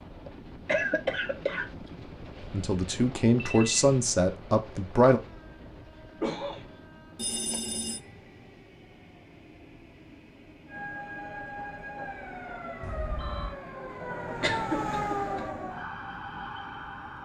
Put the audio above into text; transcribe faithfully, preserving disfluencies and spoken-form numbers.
Until the two came towards sunset up the bridle.